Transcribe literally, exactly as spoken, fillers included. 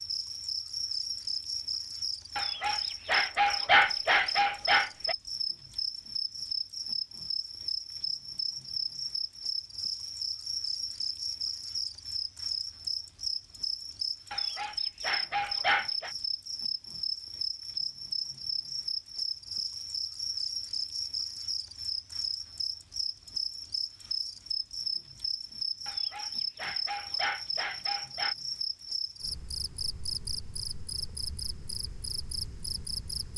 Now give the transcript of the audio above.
(no speech)